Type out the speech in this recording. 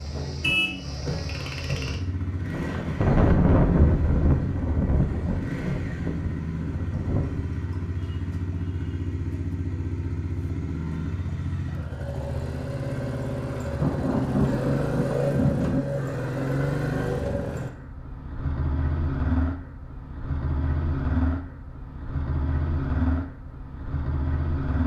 (no speech)